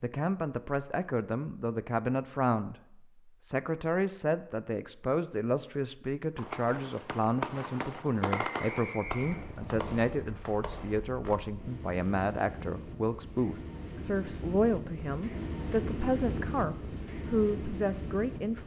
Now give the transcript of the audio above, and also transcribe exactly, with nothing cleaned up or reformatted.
The camp and the press echoed them, though the cabinet frowned. Secretaries said that they exposed the illustrious speaker to charges of clownishness and buffoonery. April fourteenth, assassinated in Ford's Theater, Washington, by a mad actor, Wilkes Booth. Serfs loyal to him, that the peasant Karp, who possessed great influence